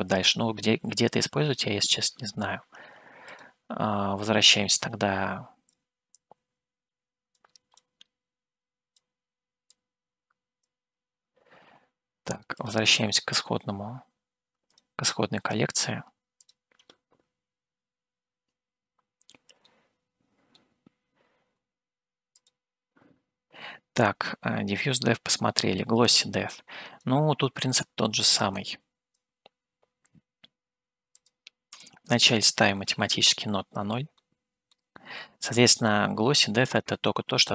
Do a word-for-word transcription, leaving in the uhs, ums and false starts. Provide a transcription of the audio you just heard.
дальше. Ну, где, где это использовать, я, если честно, не знаю. Возвращаемся тогда так, возвращаемся к исходному, к исходной коллекции. Так, Diffuse Def посмотрели, Glossy Def. Ну, тут принцип тот же самый. Вначале ставим математический нод на ноль. Соответственно, Glossy Def — это только то, что